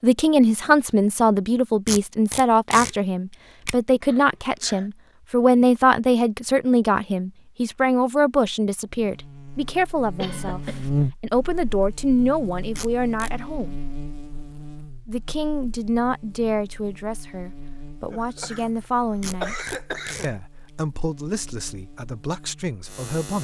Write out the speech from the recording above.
The king and his huntsmen saw the beautiful beast and set off after him, but they could not catch him, for when they thought they had certainly got him, he sprang over a bush and disappeared. Be careful of thyself, and open the door to no one if we are not at home. The king did not dare to address her, but watched again the following night. And pulled listlessly at the black strings of her bonnet.